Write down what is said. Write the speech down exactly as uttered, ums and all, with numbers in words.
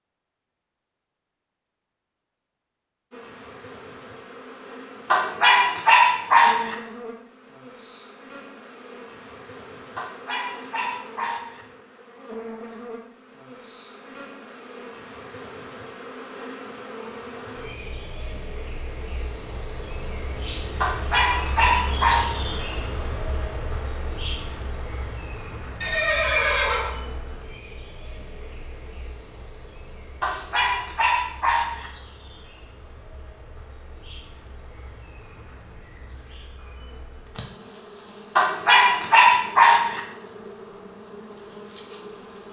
(no speech)